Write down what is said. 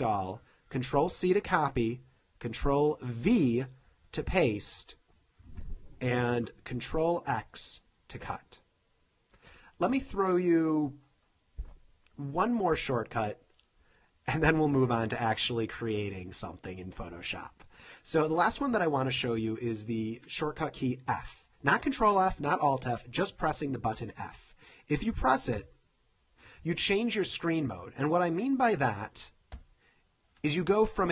all. Control-C to copy, Control-V to paste, and Control-X to cut. Let me throw you one more shortcut, and then we'll move on to actually creating something in Photoshop. So the last one that I want to show you is the shortcut key F. Not Control-F, not Alt-F, just pressing the button F. If you press it, you change your screen mode. And what I mean by that is you go from